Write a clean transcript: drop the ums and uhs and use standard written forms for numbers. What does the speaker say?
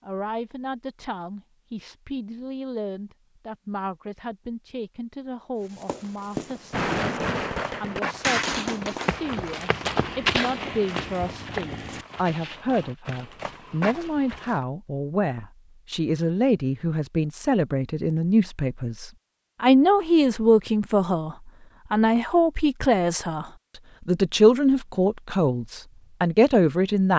Arriving at the town, he speedily learned that Margaret had been taken to the home of Martha Stanton, and was said to be in a serious, if not dangerous, state. "I have heard of her. Never mind how or where. She is a lady who has been celebrated in the newspapers." "I know he is working for her, and I hope he clears her." "The children have caught colds, and get over it in that